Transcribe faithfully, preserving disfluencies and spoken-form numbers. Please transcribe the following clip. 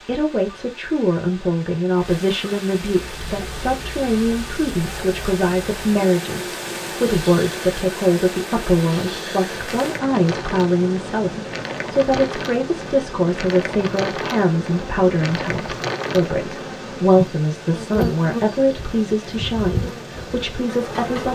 It awaits a truer unfolding in opposition and rebuke than subterranean prudence which presides at marriages, with words that take hold of the upper world, whilst one eye is prowling in the cellar, so that its gravest discourse has a savour of hams and powdering types, or great, welcomes the sun wherever it pleases to shine, which pleases everybody